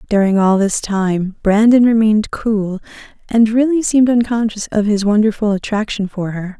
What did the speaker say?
During all this time, Brandon remained cool and really seemed unconscious of his wonderful attraction for her.